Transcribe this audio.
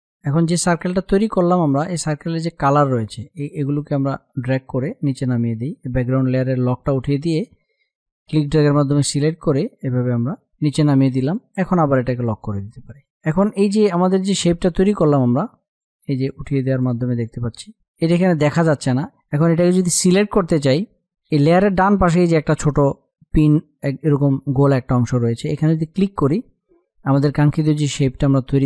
এখন যে সার্কেলটা তৈরি করলাম আমরা, এই সার্কেলের যে কালার রয়েছে এগুলোকে আমরা ড্র্যাগ করে নিচে নামিয়ে দিই। ব্যাকগ্রাউন্ড লেয়ারের লকটা উঠিয়ে দিয়ে ক্লিক ড্র্যাগের মাধ্যমে সিলেক্ট করে এভাবে আমরা নিচে নামিয়ে দিলাম। এখন আবার এটাকে লক করে দিতে পারি। এখন এই যে আমাদের যে শেপটা তৈরি করলাম আমরা, এই যে উঠিয়ে দেওয়ার মাধ্যমে দেখতে পাচ্ছি এটা এখানে দেখা যাচ্ছে না। এখন এটাকে যদি সিলেক্ট করতে চাই, এই লেয়ারের ডান পাশে যে একটা ছোট পিন এরকম গোল একটা অংশ রয়েছে, এখানে যদি ক্লিক করি আমাদের কাঙ্ক্ষিত যে শেপটা আমরা তৈরি